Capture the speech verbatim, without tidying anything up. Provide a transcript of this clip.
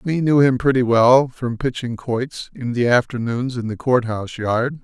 We knew him pretty well from pitching quoits in the afternoons in the courthouse yard.